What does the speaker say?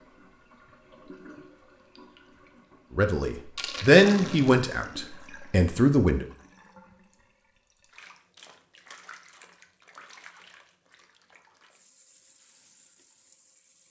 readily. Then he went out, and through the window.